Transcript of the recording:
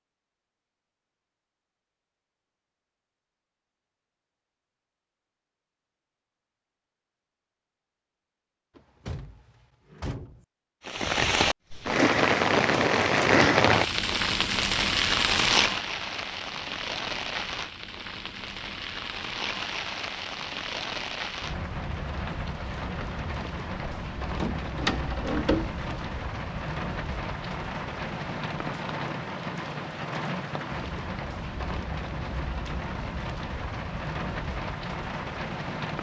(no speech)